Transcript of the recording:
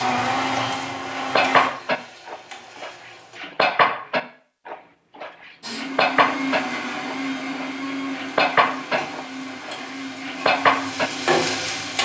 (no speech)